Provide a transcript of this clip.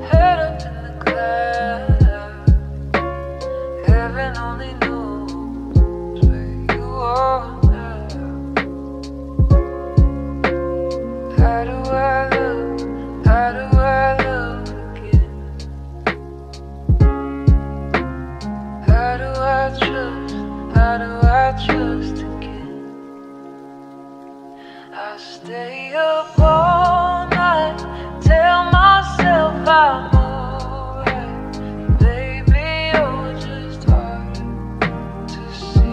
I stay up all night, tell myself I'm alright. Baby, you're just hard to see.